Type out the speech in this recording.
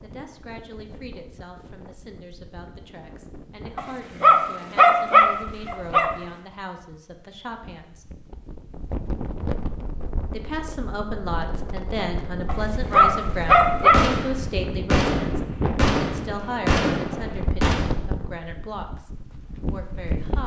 The dust gradually freed itself from the cinders about the tracks, and it hardened into a handsome newly made road beyond the houses of the shop hands. They passed some open lots, and then, on a pleasant rise of ground, they came to a stately residence, seated still higher on its underpinning of granite blocks, worked very hard,